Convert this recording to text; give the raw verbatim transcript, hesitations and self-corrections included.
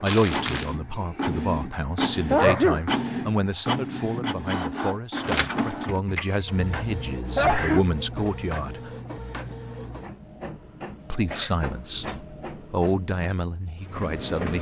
I loitered on the path to the bathhouse in the daytime, and when the sun had fallen behind the forest, I crept along the jasmine hedges of the woman's courtyard. Complete silence. "Oh, Diamelin," he cried suddenly,